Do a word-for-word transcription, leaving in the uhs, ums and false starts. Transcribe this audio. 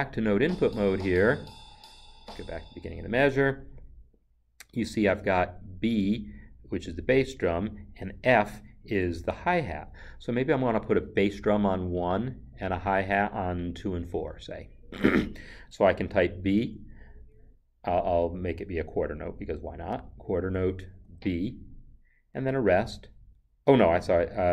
back to node input mode here, go back to the beginning of the measure, you see I've got B, which is the bass drum, and F is the hi-hat. So maybe I'm going to put a bass drum on one and a hi-hat on two and four, say. So I can type B. I'll, I'll make it be a quarter note, because why not? Quarter note B, and then a rest. Oh no, I saw it. Uh,